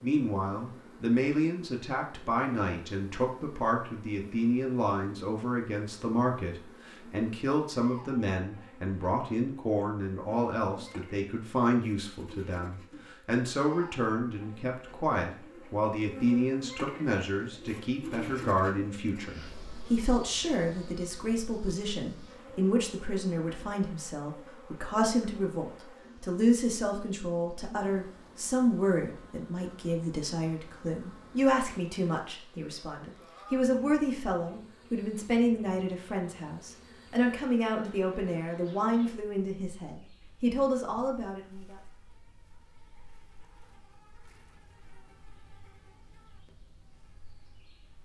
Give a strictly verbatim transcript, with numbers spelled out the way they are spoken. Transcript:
Meanwhile, the Malians attacked by night and took the part of the Athenian lines over against the market, and killed some of the men, and brought in corn and all else that they could find useful to them, and so returned and kept quiet, while the Athenians took measures to keep better guard in future. He felt sure that the disgraceful position in which the prisoner would find himself would cause him to revolt, to lose his self-control, to utter some word that might give the desired clue. "You ask me too much," he responded. He was a worthy fellow who had been spending the night at a friend's house, and on coming out into the open air, the wine flew into his head. He told us all about it when he got...